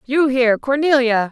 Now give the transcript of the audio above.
You here, Cornelia.